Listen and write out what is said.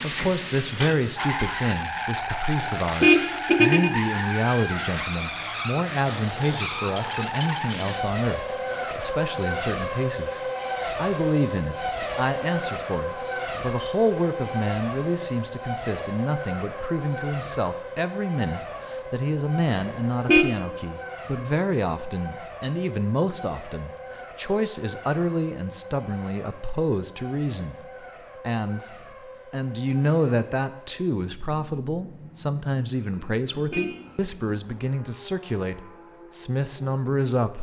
Of course, this very stupid thing, this caprice of ours, may be in reality, gentlemen, more advantageous for us than anything else on earth, especially in certain cases. I believe in it. I answer for it. For the whole work of man really seems to consist in nothing but proving to himself every minute that he is a man and not a piano key. But very often, and even most often, choice is utterly and stubbornly opposed to reason. And do you know that too is profitable, sometimes even praiseworthy? Whisper is beginning to circulate. Smith's number is up.